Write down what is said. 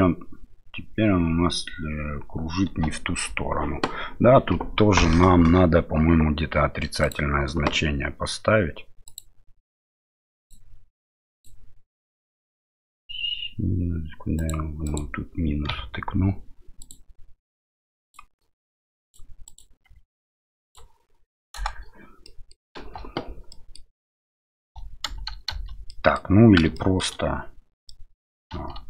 Теперь он у нас кружит не в ту сторону. Да, тут тоже нам надо, по-моему, где-то отрицательное значение поставить. Куда я тут минус втыкну? Так, ну или просто